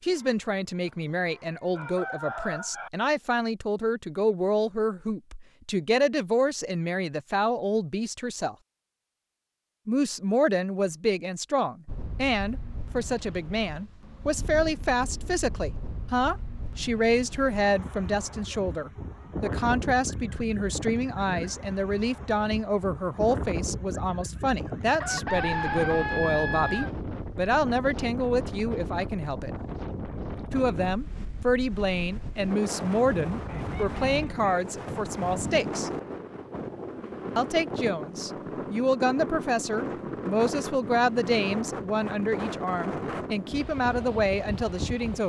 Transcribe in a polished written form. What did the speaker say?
She's been trying to make me marry an old goat of a prince, and I finally told her to go whirl her hoop, to get a divorce and marry the foul old beast herself. Moose Morden was big and strong, and, for such a big man, was fairly fast physically. Huh? She raised her head from Dustin's shoulder. The contrast between her streaming eyes and the relief dawning over her whole face was almost funny. That's spreading the good old oil, Bobby. But I'll never tangle with you if I can help it. Two of them, Ferdy Blaine and Moose Morden, were playing cards for small stakes. I'll take Jones. You will gun the professor. Moses will grab the dames, one under each arm, and keep him out of the way until the shooting's over.